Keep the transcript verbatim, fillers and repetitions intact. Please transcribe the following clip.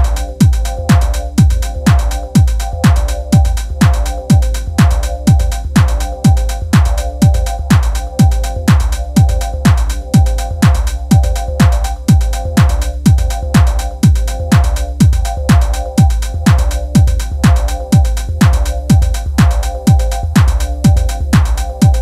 (no speech)